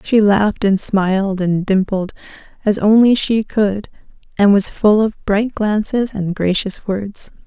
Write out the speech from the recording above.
She laughed and smiled and dimpled as only she could, and was full of bright glances and gracious words.